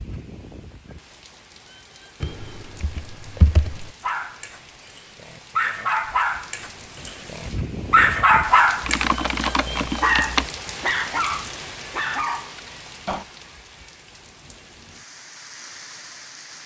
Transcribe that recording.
(no speech)